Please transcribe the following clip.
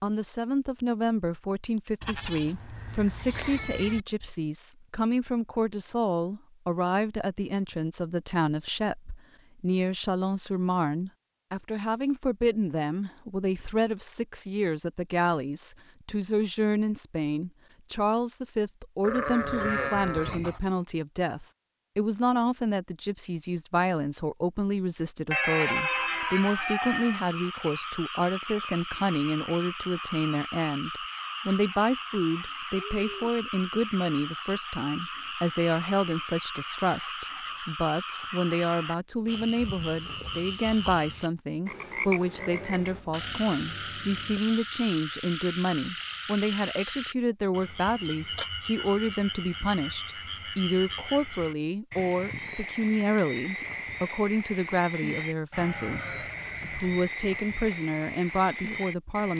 On the 7th of November 1453, from 60 to 80 gypsies, coming from Court de Sol, arrived at the entrance of the town of Cheppes, near Chalon-sur-Marne. After having forbidden them, with a threat of 6 years at the galleys, to sojourn in Spain, Charles V ordered them to leave Flanders under penalty of death. It was not often that the gypsies used violence or openly resisted authority. They more frequently had recourse to artifice and cunning in order to attain their end. When they buy food, they pay for it in good money the first time, as they are held in such distrust. But when they are about to leave a neighborhood, they again buy something for which they tender false coin, receiving the change in good money. When they had executed their work badly, he ordered them to be punished, either corporally or pecuniarily, according to the gravity of their offenses. Who was taken prisoner and brought before the Parliament